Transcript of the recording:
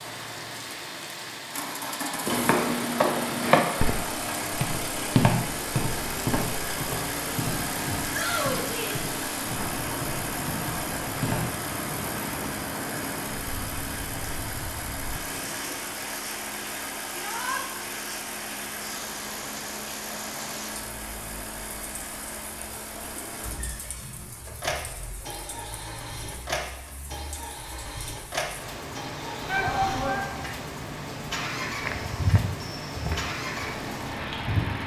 (no speech)